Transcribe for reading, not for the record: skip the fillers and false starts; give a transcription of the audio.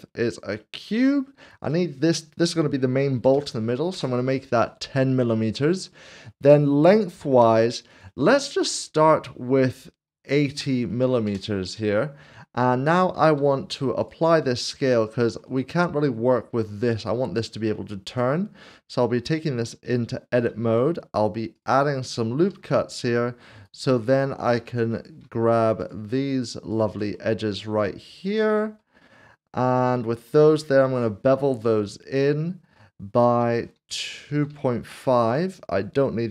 is a cube. I need this is going to be the main bolt in the middle, so I'm going to make that 10 millimeters. Then lengthwise, let's just start with 80 millimeters here. And now I want to apply this scale because we can't really work with this. I want this to be able to turn. So I'll be taking this into edit mode. I'll be adding some loop cuts here. So then I can grab these lovely edges right here. And with those there, I'm going to bevel those in by 2.5. I don't need